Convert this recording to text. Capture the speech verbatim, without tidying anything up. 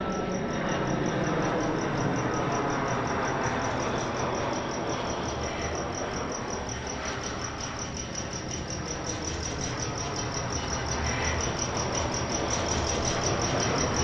(no speech)